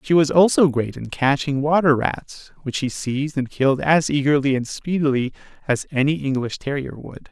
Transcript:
He was also great in catching water rats, which he seized and killed as eagerly and speedily as any English terrier would.